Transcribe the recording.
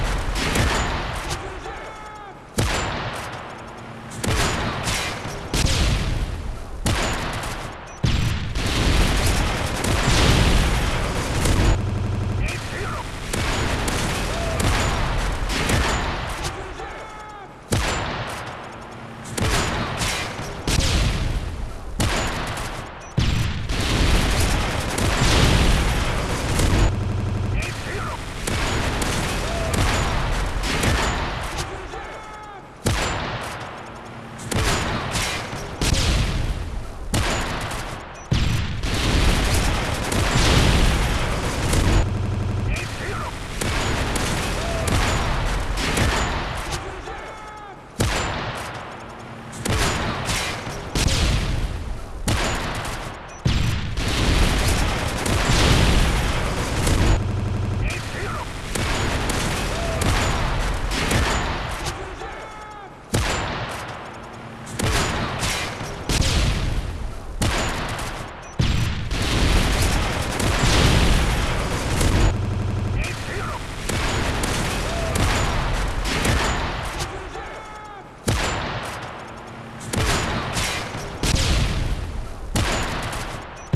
(no speech)